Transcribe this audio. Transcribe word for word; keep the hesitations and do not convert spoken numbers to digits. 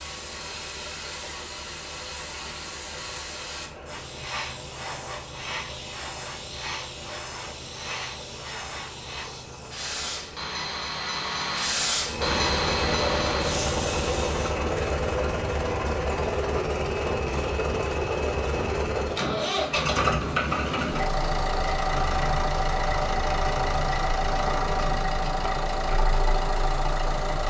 (no speech)